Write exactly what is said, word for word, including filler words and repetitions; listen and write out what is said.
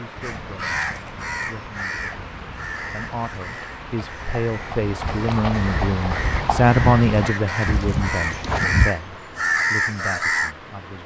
An otter, his pale face glimmering in the gloom, sat upon the edge of the heavy wooden bench in bed, looking back at him out of his